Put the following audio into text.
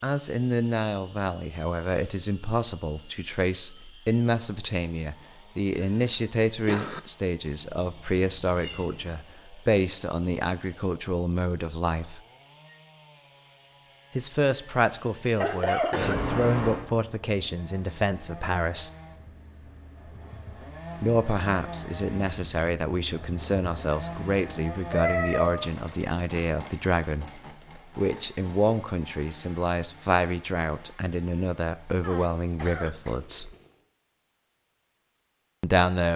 As in the Nile Valley, however, it is impossible to trace in Mesopotamia the initiatory stages of prehistoric culture based on the agricultural mode of life. His first practical field work was in throwing up fortifications in defense of Paris. Nor perhaps is it necessary that we should concern ourselves greatly regarding the origin of the idea of the dragon, which in one country symbolized fiery drought and in another overwhelming river floods. Down there